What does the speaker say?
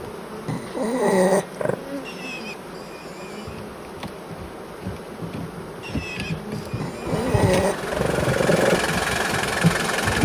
(no speech)